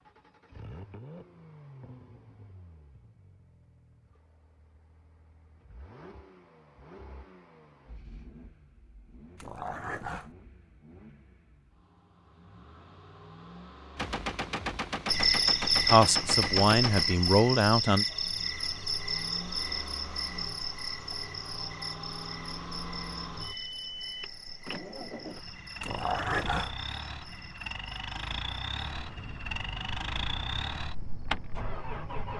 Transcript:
Casks of wine have been rolled out on.